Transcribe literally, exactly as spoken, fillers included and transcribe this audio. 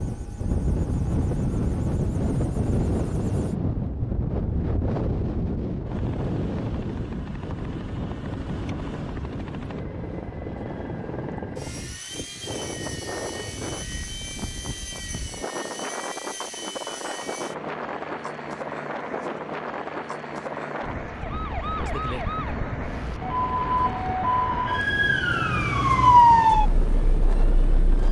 (no speech)